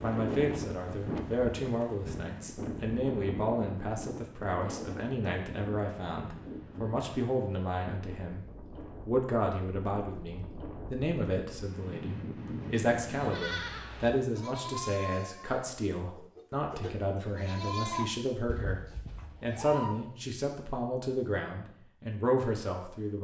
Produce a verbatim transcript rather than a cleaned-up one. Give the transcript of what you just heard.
By my faith, said Arthur, there are two marvellous knights, and namely Balin passeth the prowess of any knight ever I found, for much beholden am I unto him. Would God he would abide with me. The name of it, said the lady, is Excalibur. That is as much to say as cut steel, not take it out of her hand unless he should have hurt her. And suddenly she set the pommel to the ground, and rove herself through the